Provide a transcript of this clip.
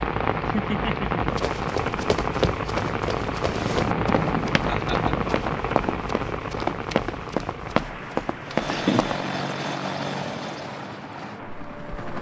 (no speech)